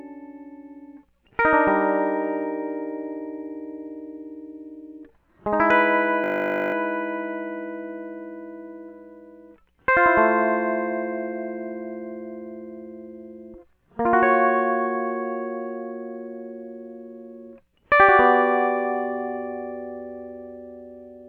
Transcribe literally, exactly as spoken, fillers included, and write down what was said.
(no speech)